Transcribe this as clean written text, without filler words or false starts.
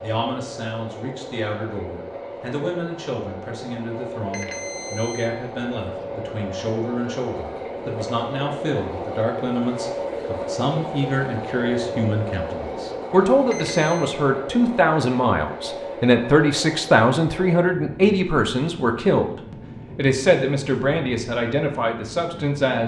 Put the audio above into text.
The ominous sounds reached the outer door, and the women and children pressing into the throng, no gap had been left between shoulder and shoulder that was not now filled with the dark lineaments of some eager and curious human countenance. We're told that the sound was heard 2,000 miles, and that 36,380 persons were killed. It is said that Mr. Brandeis had identified the substance as